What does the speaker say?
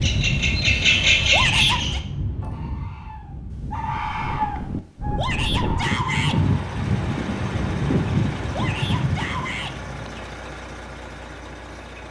(no speech)